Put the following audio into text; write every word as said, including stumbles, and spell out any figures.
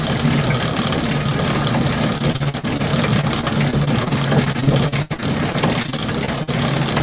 (no speech)